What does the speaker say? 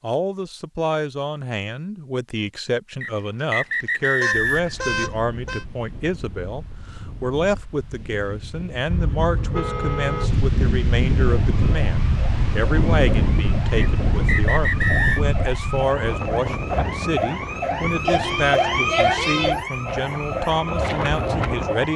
all the supplies on hand, with the exception of enough to carry the rest of the army to Point Isabel, were left with the garrison, and the march was commenced with the remainder of the command, every wagon being taken with the army. Went as far as Washington City, when a dispatch was received from General Thomas announcing his readiness